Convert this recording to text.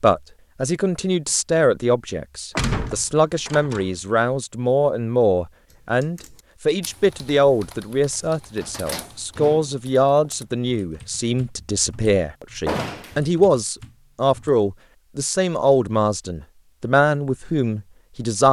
But, as he continued to stare at the objects, the sluggish memories roused more and more, and, for each bit of the old that reasserted itself, scores of yards of the new seemed to disappear. And he was, after all, the same old Marsden, the man with whom he desired